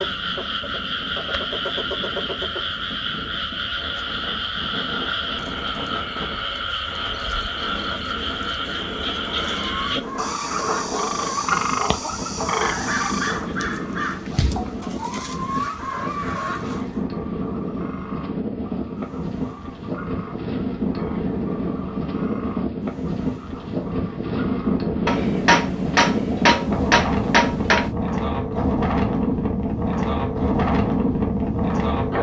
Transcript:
(no speech)